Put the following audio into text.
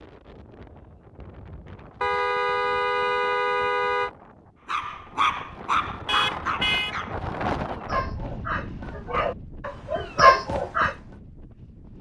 (no speech)